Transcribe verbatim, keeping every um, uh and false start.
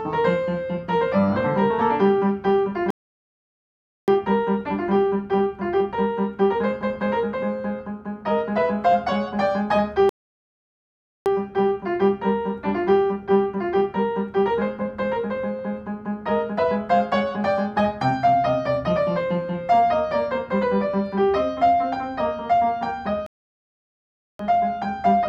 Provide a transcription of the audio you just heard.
(no speech)